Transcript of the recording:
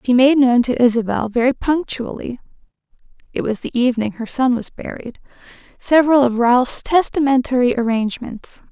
he made known to Isabel very punctually. It was the evening her son was buried. Several of Ralph's testamentary arrangements.